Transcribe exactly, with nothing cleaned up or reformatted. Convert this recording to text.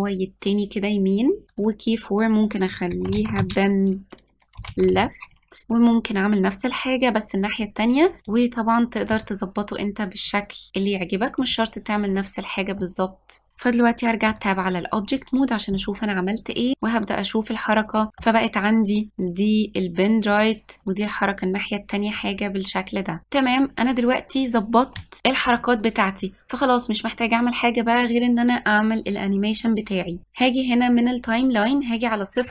التاني كده يمين، وكي فور ممكن اخليها بند left، وممكن اعمل نفس الحاجة بس الناحية التانية. وطبعا تقدر تظبطه انت بالشكل اللي يعجبك، مش شرط تعمل نفس الحاجة بالظبط. فدلوقتي هرجع تاب على الاوبجكت مود عشان اشوف انا عملت ايه، وهبدأ اشوف الحركة. فبقت عندي دي البند رايت، ودي الحركة الناحية التانية حاجة بالشكل ده. تمام، انا دلوقتي ظبطت الحركات بتاعتي، فخلاص مش محتاجة اعمل حاجة بقى غير ان انا اعمل الانيميشن بتاعي. هاجي هنا من التايم لاين، هاجي على صفر